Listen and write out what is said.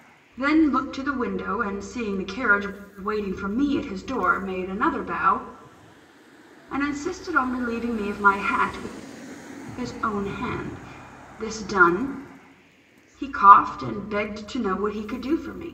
then looked to the window, and seeing the carriage waiting for me at his door, made another bow, and insisted on relieving me of my hat with his own hand. This done, he coughed and begged to know what he could do for me.